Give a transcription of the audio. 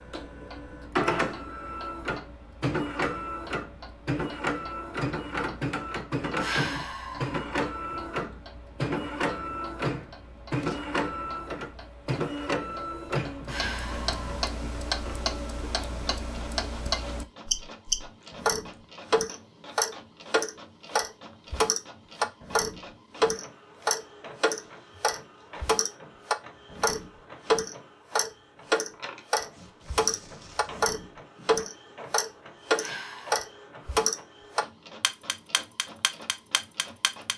(no speech)